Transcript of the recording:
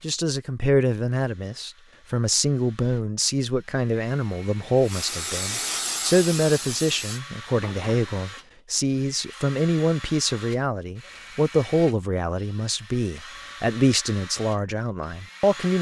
just as a comparative anatomist, from a single bone, sees what kind of animal the whole must have been, so the metaphysician, according to Hegel, sees from any one piece of reality what the whole of reality must be, at least in its large outline. All